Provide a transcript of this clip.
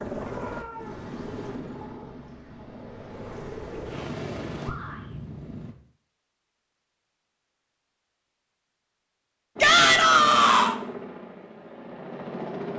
(no speech)